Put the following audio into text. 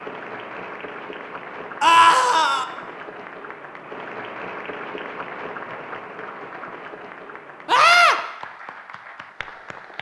(no speech)